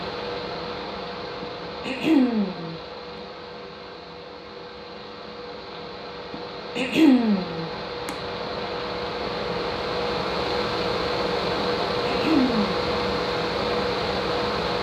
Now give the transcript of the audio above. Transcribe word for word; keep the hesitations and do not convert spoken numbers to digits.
(no speech)